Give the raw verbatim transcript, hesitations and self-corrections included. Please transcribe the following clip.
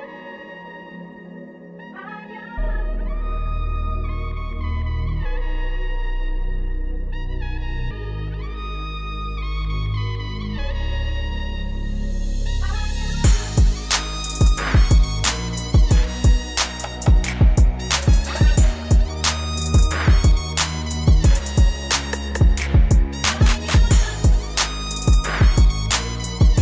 (no speech)